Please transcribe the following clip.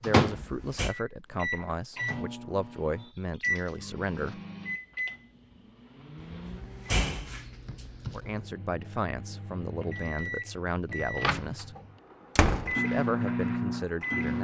There was a fruitless effort at compromise, which to Lovejoy meant merely surrender, were answered by defiance from the little band that surrounded the abolitionist. Should ever have been considered either